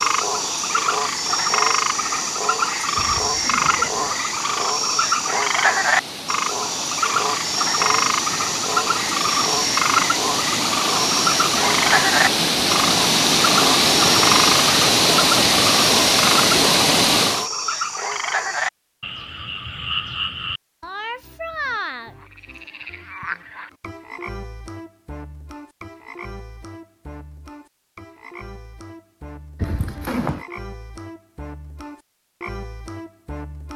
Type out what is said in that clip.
(no speech)